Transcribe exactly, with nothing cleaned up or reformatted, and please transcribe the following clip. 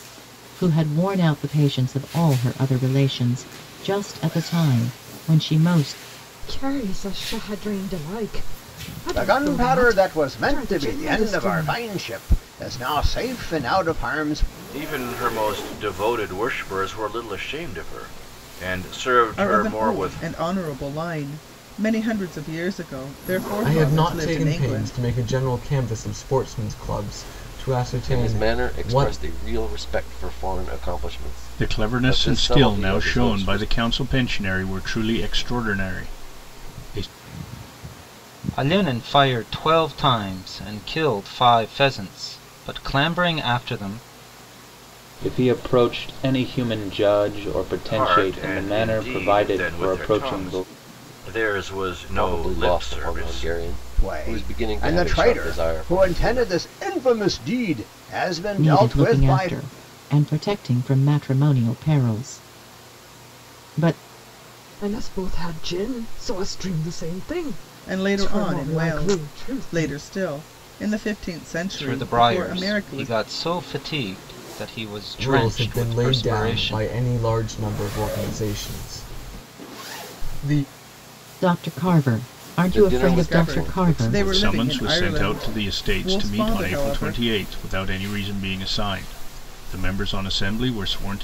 who had worn out the patience of all her other relations, just at the time when she most curious as she had dreamed alike. The gunpowder that was meant to be the end of our fine ship is now safe and out of harm's. Even her most devoted worshippers were a little ashamed of her, and served I her more with an honourable line. Many hundreds of years ago, therefore, I have not taken pains to make a general canvass of sportsmen's clubs to ascertain. In his manner expressed a real respect for foreign accomplishments. The cleverness and skill now shown by the council pensionary were truly extraordinary. Alunin fired twelve times and killed five pheasants, but clambering after them, if he approached any human judge or potentiate in the manner provided for approaching the theirs was no lip service. Way. Who was beginning to and the traitor who intended this infamous deed has been dealt with by after and protecting from matrimonial perils. But and us both had gin, so us dreamed the same thing. And later on in Wales, later still, in the fifteenth century, through the briars, he got so fatigued that he was drenched with perspiration. Rules had been laid down by any large number of organizations. The Doctor Carver. Aren't you afraid of Doctor Carver? They were Summons was sent out to the estates to meet on April twenty-eighth without any reason being assigned. The members on assembly were sworn to